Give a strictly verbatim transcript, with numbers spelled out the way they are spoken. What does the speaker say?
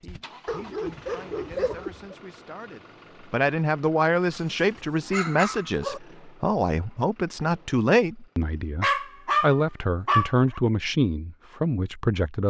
He, he's been trying to get us ever since we started. But I didn't have the wireless in shape to receive messages. Oh, I hope it's not too late. An idea. I left her and turned to a machine from which projected a